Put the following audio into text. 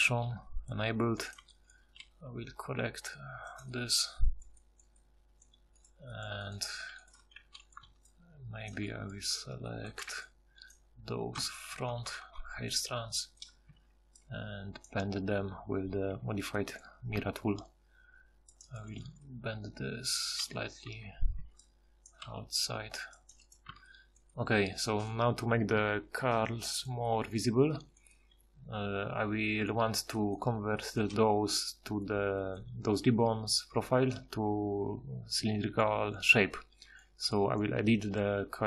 shown enabled. I will collect this, and maybe I will select those front hair strands and bend them with the modified Mira tool. I will bend this slightly outside. Okay, so now to make the curls more visible, I will want to convert those ribbons profile to cylindrical shape. So I will edit the